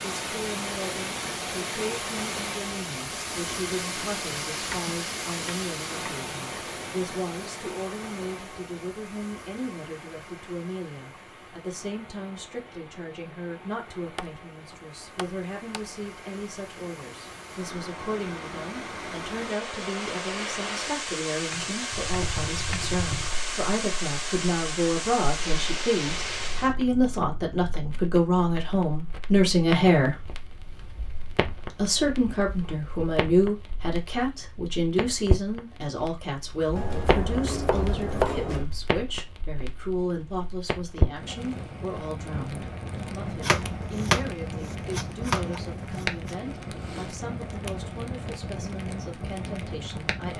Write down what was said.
who praised him in their names, though she would hearken despised on any other occasion. His wives to order a maid to deliver him any letter directed to Amelia, at the same time strictly charging her not to acquaint her mistress with her having received any such orders. This was accordingly done, and turned out to be a very satisfactory arrangement for all parties concerned, for either cat could now go abroad when she pleased, happy in the thought that nothing could go wrong at home, nursing a hare. A certain carpenter whom I knew had a cat which in due season, as all cats will, produced a litter of kittens, which, very cruel and thoughtless was the action, were all drowned. Muffin invariably gave due notice of the coming event by some of the most wonderful specimens of cantation I